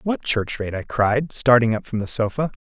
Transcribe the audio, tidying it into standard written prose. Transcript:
"What church rate?" I cried, starting up from the sofa.